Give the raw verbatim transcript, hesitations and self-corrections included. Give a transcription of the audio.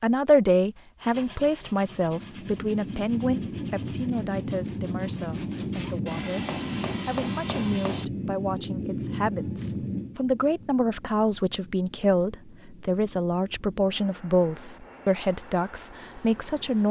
Another day, having placed myself between a penguin, Eptinoditis demersa, and the water, I was much amused by watching its habits. From the great number of cows which have been killed, there is a large proportion of bulls. Their head ducts make such a noise